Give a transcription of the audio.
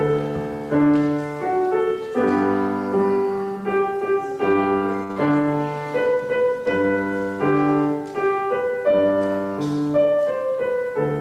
(no speech)